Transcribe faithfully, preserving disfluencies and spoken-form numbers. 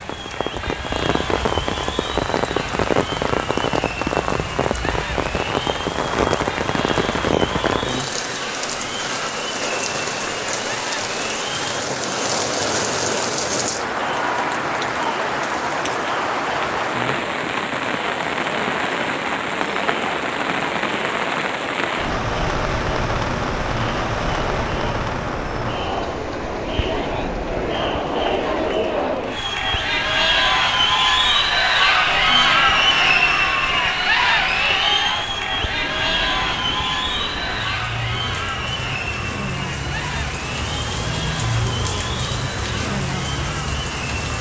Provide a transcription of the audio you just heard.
Mhm. Mhm. Mm. Mm.